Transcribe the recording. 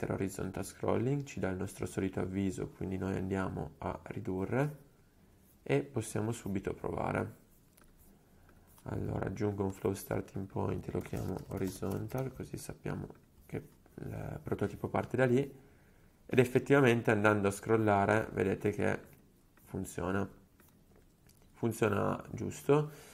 3 horizontal scrolling, ci dà il nostro solito avviso, quindi noi andiamo a ridurre e possiamo subito provare. Allora aggiungo un flow starting point e lo chiamo horizontal, così sappiamo che il prototipo parte da lì, ed effettivamente andando a scrollare vedete che funziona giusto.